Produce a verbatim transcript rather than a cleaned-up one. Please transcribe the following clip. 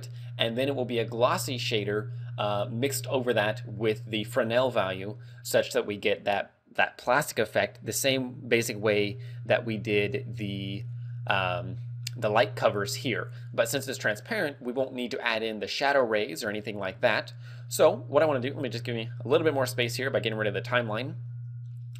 and then it will be a glossy shader uh, mixed over that with the Fresnel value, such that we get that that plastic effect the same basic way that we did the um, the light covers here. But since it's transparent, we won't need to add in the shadow rays or anything like that. So what I want to do, let me just give me a little bit more space here by getting rid of the timeline.